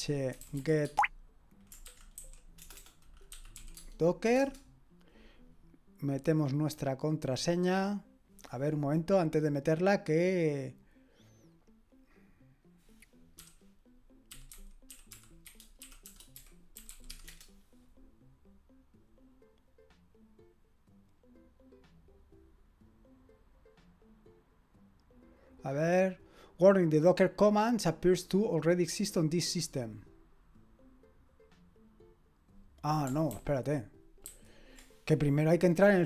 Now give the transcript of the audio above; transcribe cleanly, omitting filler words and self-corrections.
get docker, metemos nuestra contraseña. A ver, un momento, antes de meterla, que... A ver... Warning, the Docker commands appears to already exist on this system. Ah, no, espérate. Que primero hay que entrar en el